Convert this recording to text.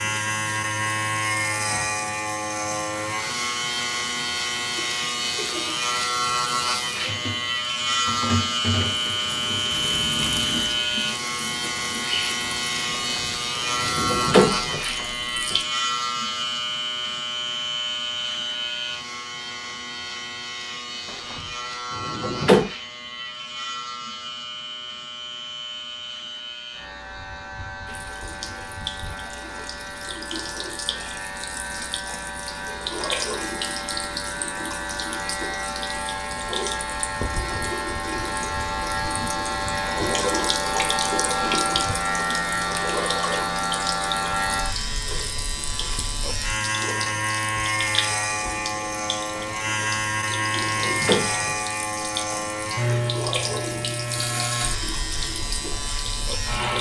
(no speech)